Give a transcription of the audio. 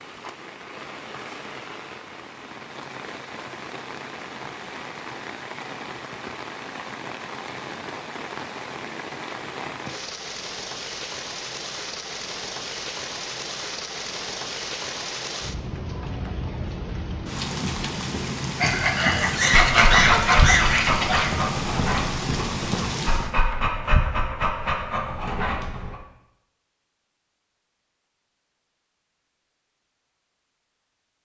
(no speech)